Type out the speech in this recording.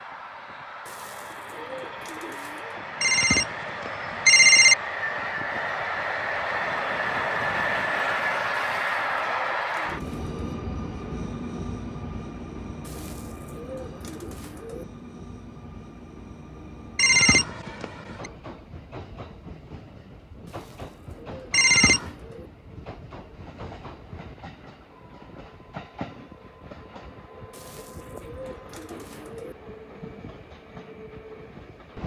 (no speech)